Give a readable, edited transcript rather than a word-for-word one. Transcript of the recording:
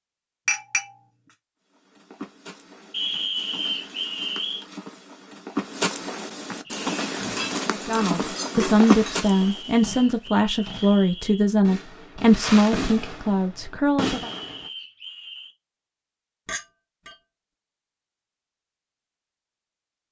McDonald's. The sun dips down and sends a flash of glory to the zenith, and small pink clouds curl up above.